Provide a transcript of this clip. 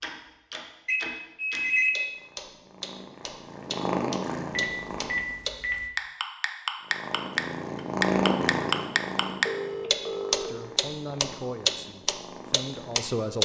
There are Hongnami Koyas, famed also as a